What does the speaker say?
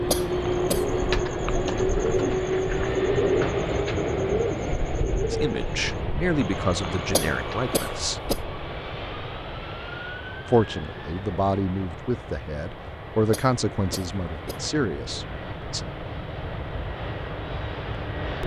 This image merely because of the generic likeness. Fortunately, the body moved with the head, or the consequences might have been serious.